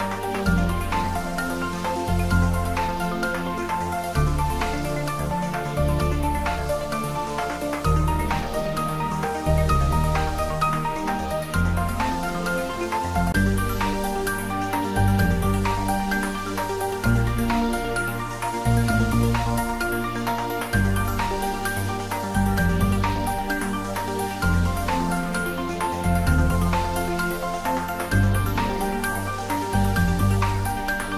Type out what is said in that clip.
(no speech)